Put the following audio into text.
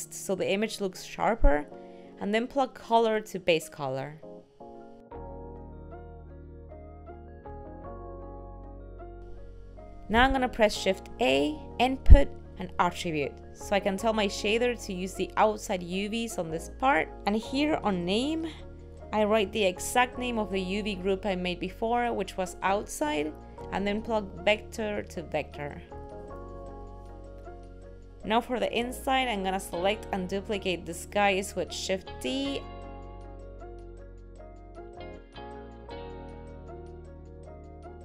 so the image looks sharper, and then plug color to base color. Now I'm going to press Shift A, Input, and Attribute, so I can tell my shader to use the outside UVs on this part. And here on Name, I write the exact name of the UV group I made before, which was outside, and then plug Vector to Vector. Now for the inside, I'm going to select and duplicate the skies with Shift D.